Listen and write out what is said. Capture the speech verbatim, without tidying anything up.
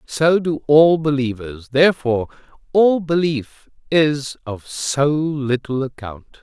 So do all believers. Therefore, all belief is of so little account.